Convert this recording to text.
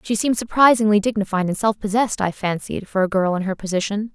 She seemed surprisingly dignified and self-possessed, I fancied, for a girl in her position.